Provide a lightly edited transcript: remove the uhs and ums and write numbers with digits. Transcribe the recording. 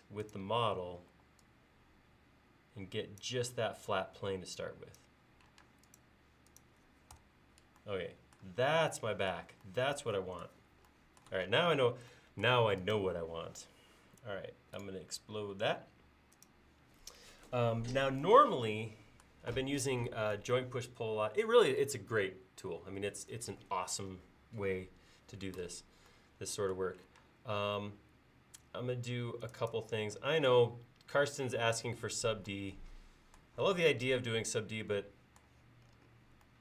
with the model and get just that flat plane to start with. Okay, that's my back. That's what I want. All right, now I know what I want. All right, I'm gonna explode that. Now normally, I've been using joint push pull a lot. It's a great tool. I mean, it's an awesome way to do this sort of work. I'm gonna do a couple things. I know Karsten's asking for sub D. I love the idea of doing sub D, but